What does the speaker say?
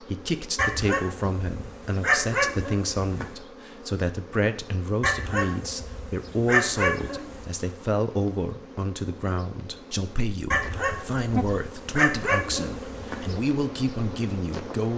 He kicked the table from him and upset the things on it, so that the bread and roasted meats were all soiled as they fell over onto the ground. "Shall pay you a fine worth 20 oxen, and we will keep on giving you gold